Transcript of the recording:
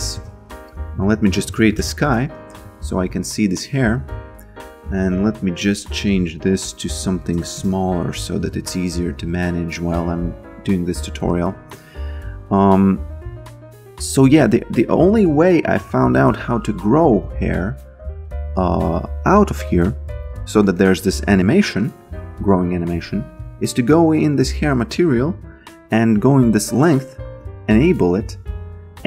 Now let me just create a sky so I can see this hair. And let me just change this to something smaller so that it's easier to manage while I'm doing this tutorial. So yeah, the only way I found out how to grow hair out of here so that there's this animation, growing animation, is to go in this hair material and go in this length, enable it,